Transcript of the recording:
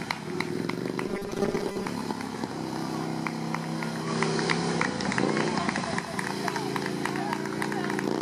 (no speech)